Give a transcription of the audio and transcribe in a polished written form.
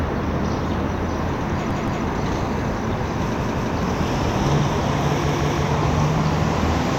(no speech)